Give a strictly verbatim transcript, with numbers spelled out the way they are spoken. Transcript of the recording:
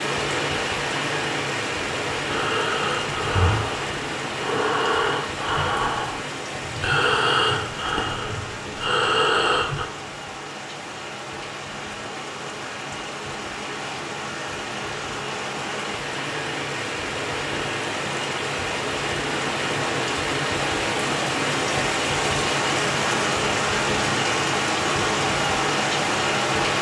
(no speech)